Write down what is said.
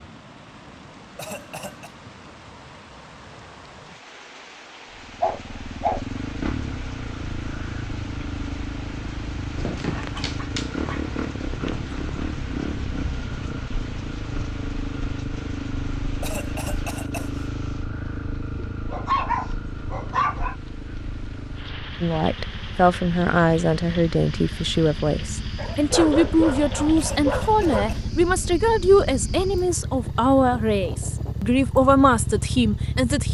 Light fell from her eyes onto her dainty fichu of lace. Until we prove your truth and honor, we must regard you as enemies of our race. Grief overmastered him, and that